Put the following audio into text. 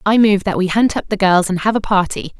I move that we hunt up the girls and have a party.